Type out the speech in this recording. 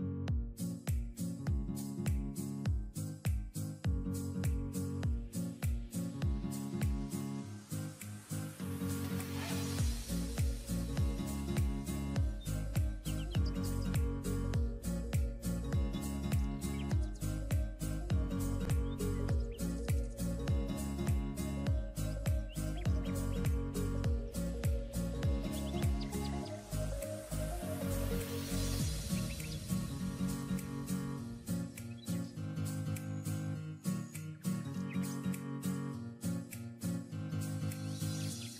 (no speech)